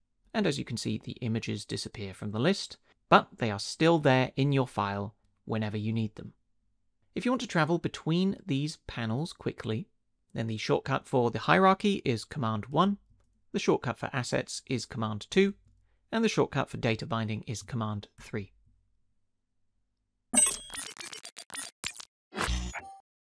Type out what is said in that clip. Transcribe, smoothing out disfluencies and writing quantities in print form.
And as you can see, the images disappear from the list, but they are still there in your file whenever you need them. If you want to travel between these panels quickly, then the shortcut for the hierarchy is Command 1, the shortcut for assets is Command 2, and the shortcut for data binding is Command 3.